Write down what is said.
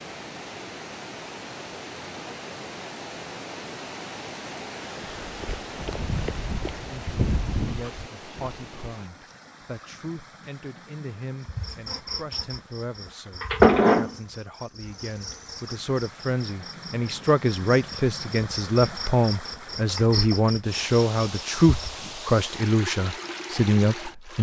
He let the haughty pride that truth entered into him and crushed him forever, sir," the captain said hotly again, with a sort of frenzy, and he struck his right fist against his left palm, as though he wanted to show how the truth crushed Ilusha, sitting up